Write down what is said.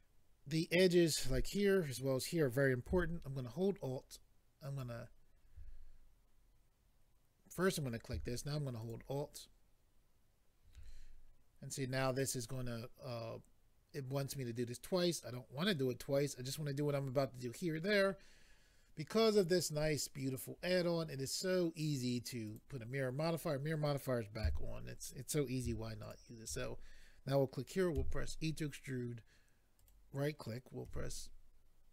The edges like here as well as here are very important. I'm going to hold Alt. I'm going to click this. Now I'm going to hold Alt. And see, now this is going to, it wants me to do this twice. I don't want to do it twice. I just want to do what I'm about to do here, there. Because of this nice, beautiful add-on, it is so easy to put a mirror modifier. Mirror modifier is back on. It's so easy. Why not use it? So now we'll click here. We'll press E to extrude. Right click. We'll press